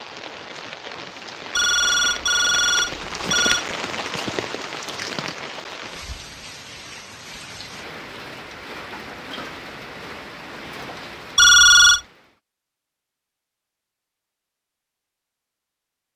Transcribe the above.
(no speech)